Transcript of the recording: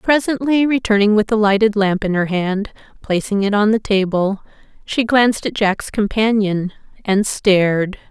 Presently, returning with the lighted lamp in her hand, placing it on the table, she glanced at Jack's companion and stared.